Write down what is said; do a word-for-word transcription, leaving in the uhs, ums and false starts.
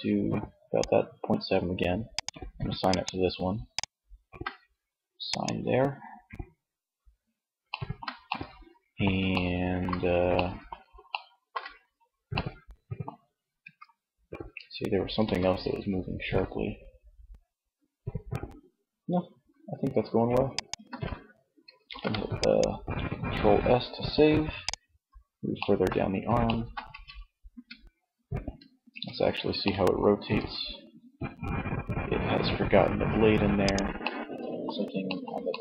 do about that zero point seven again. I'm going to assign it to this one. Assign there. And uh, see, there was something else that was moving sharply. No, I think that's going well. Uh, Control S to save. Move further down the arm. Let's actually see how it rotates. It has forgotten the blade in there. Something on the